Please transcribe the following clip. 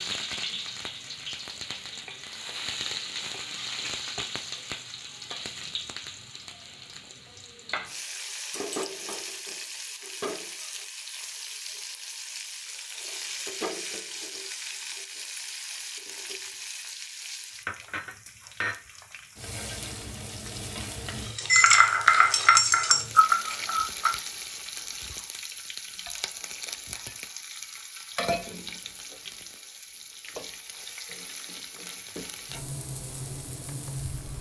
(no speech)